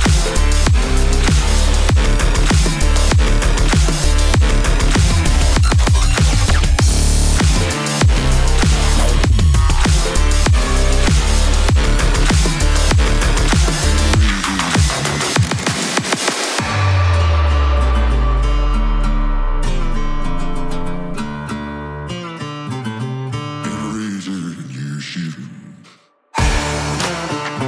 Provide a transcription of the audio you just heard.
(no speech)